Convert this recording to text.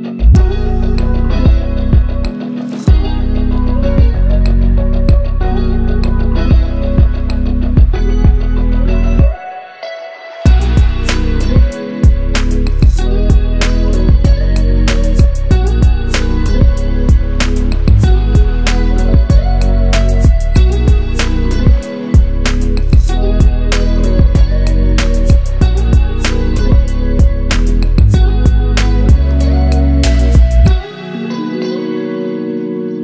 (no speech)